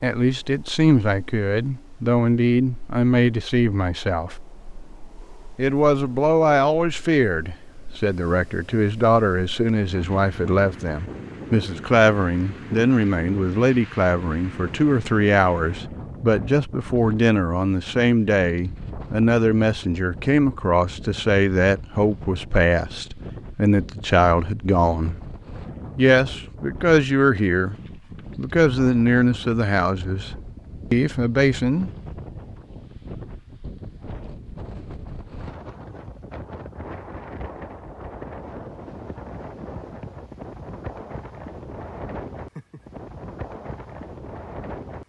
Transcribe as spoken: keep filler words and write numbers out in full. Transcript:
At least it seems I could, though indeed I may deceive myself. "It was a blow I always feared," said the rector to his daughter as soon as his wife had left them. Missus Clavering then remained with Lady Clavering for two or three hours, but just before dinner on the same day, another messenger came across to say that hope was past, and that the child had gone. "Yes, because you are here, because of the nearness of the houses. Beef, a basin."